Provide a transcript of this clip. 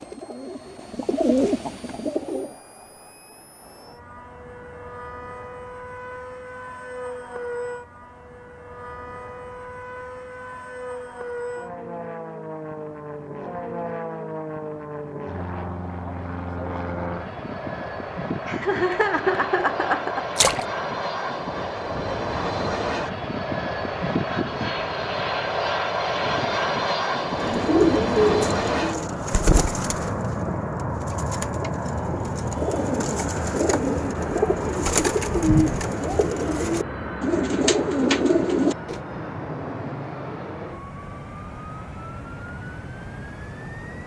(no speech)